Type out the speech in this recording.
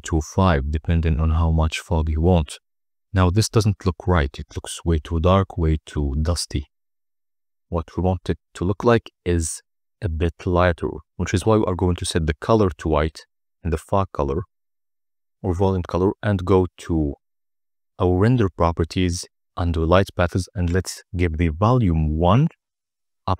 to 5, depending on how much fog you want. Now this doesn't look right. It looks way too dark, way too dusty. What we want it to look like is a bit lighter, which is why we are going to set the color to white and the fog color or volume color, and go to our render properties under light paths, and let's give the volume 1 up